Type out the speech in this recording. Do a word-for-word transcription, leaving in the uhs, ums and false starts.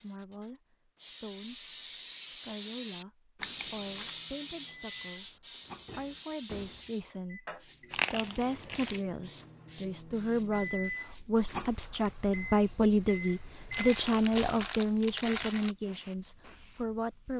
marble, stone, Crayola, or painted stucco are for this reason the best materials. Letters to her brother was abstracted by Polidori, the channel of their mutual communications. For what